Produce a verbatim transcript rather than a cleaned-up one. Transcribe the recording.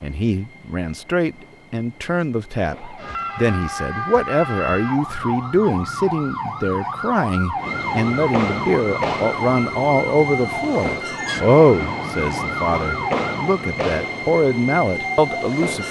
And he ran straight and turned the tap. Then he said, "Whatever are you three doing, sitting there crying and letting the beer run all over the floor?" "Oh," says the father, "look at that horrid mallet called Lucifer.